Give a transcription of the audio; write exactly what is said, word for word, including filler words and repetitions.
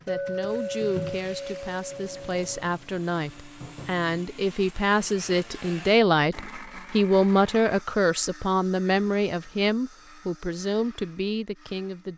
that no Jew cares to pass this place after night, and if he passes it in daylight, he will mutter a curse upon the memory of him who presumed to be the King of the Jews."